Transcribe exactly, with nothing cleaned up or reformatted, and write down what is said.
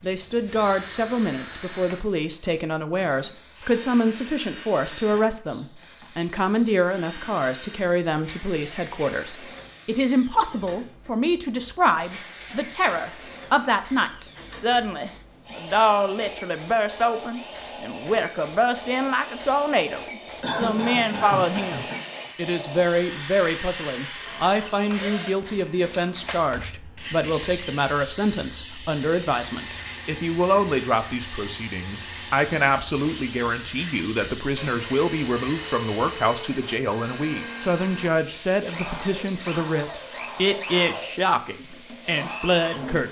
They stood guard several minutes before the police, taken unawares, could summon sufficient force to arrest them and commandeer enough cars to carry them to police headquarters. It is impossible for me to describe the terror of that night. Suddenly, the door literally burst open, and Whitaker burst in like a tornado. The men followed him. It is very, very puzzling. I find you guilty of the offense charged, but will take the matter of sentence under advisement. If you will only drop these proceedings, I can absolutely guarantee you that the prisoners will be removed from the workhouse to the jail in a week. Southern Judge said of the petition for the writ, it is shocking and blood-curdling.